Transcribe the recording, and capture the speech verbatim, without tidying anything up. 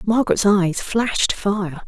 Margaret's eyes flashed fire.